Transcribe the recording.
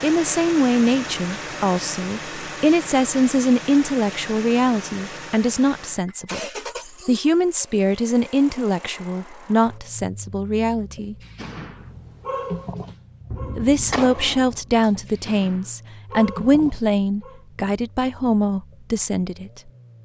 In the same way, nature, also, in its essence is an intellectual reality, and is not sensible. The human spirit is an intellectual, not sensible reality. This slope shelved down to the Thames, and Gwynplaine, guided by Homo, descended it.